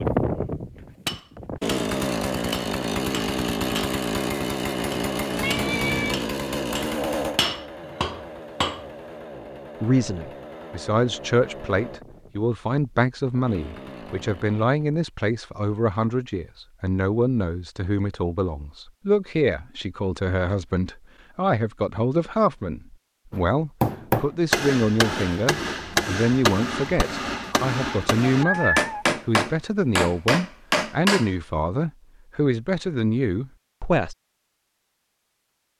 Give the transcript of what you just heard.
Reasoning. Besides church plate, you will find bags of money, which have been lying in this place for over 100 years, and no one knows to whom it all belongs. "Look here," she called to her husband, "I have got hold of Halfman." "Well, put this ring on your finger, and then you won't forget. I have got a new mother, who is better than the old one, and a new father, who is better than you." Quest.